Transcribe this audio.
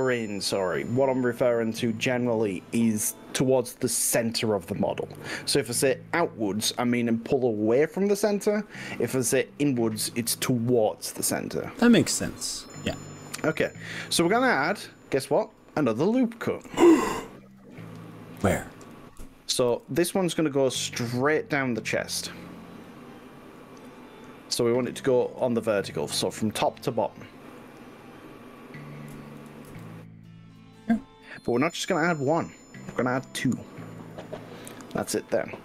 Sorry, what I'm referring to generally is towards the center of the model. So if I say outwards, I mean and pull away from the center. If I say inwards, it's towards the center. That makes sense. Yeah. Okay, so we're gonna add, guess what? Another loop cut. Where? So this one's gonna go straight down the chest. So we want it to go on the vertical, so from top to bottom. But we're not just going to add one. We're going to add two. That's it then.